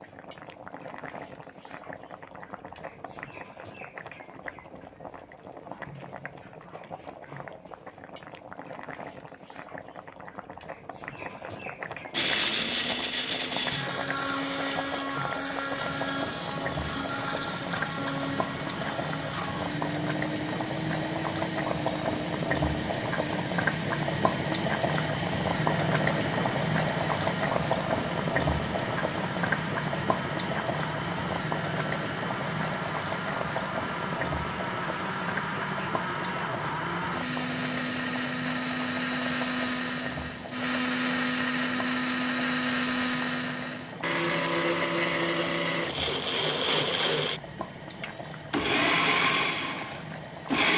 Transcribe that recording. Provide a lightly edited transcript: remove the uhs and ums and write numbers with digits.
(no speech)